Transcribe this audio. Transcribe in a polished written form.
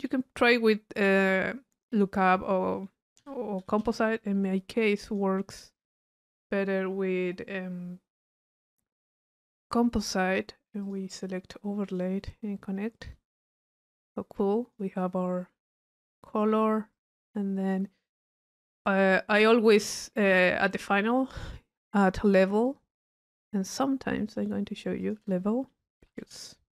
you can try with lookup or composite. In my case, works better with composite, and we select overlaid and connect. So cool, we have our color, and then I always at the final add level, and sometimes I'm going to show you level because